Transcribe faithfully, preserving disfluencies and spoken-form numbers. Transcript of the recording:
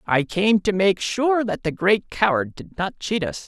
I came to make sure that the great coward did not cheat us.